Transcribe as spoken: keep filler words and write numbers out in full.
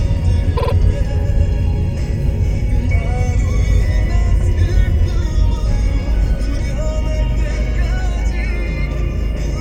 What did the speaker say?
(no speech)